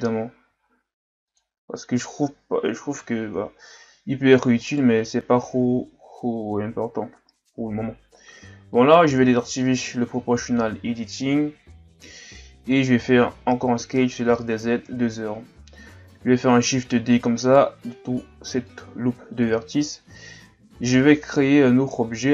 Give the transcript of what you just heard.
évidemment. Parce que je trouve que bah, il peut être utile, mais c'est pas trop important pour le moment. Bon, là, je vais désactiver le Proportional Editing. Et je vais faire encore un sketch sur l'arc des Z 2 heures. Je vais faire un Shift D comme ça, de tout cette loupe de vertice. Je vais créer un autre objet